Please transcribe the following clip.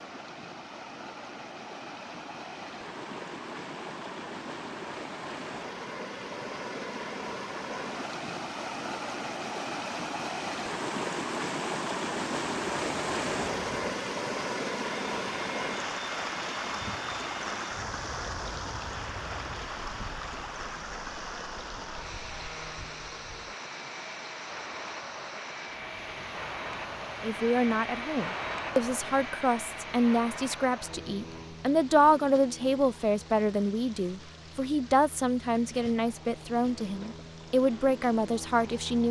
If we are not at home, gives us hard crusts and nasty scraps to eat, and the dog under the table fares better than we do, for he does sometimes get a nice bit thrown to him. It would break our mother's heart if she knew